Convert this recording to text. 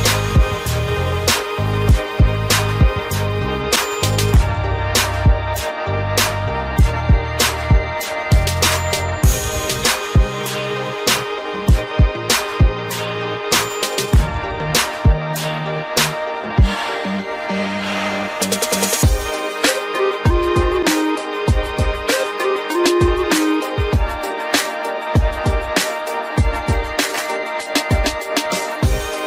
(no speech)